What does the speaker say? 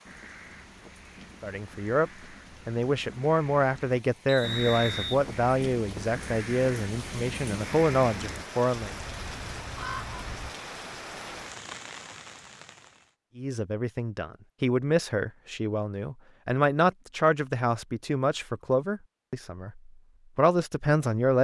Starting for Europe, and they wish it more and more after they get there and realize of what value exact ideas and information and the fuller knowledge of a foreign language. Ease of everything done. He would miss her, she well knew, and might not the charge of the house be too much for Clover? Summer. But all this depends on your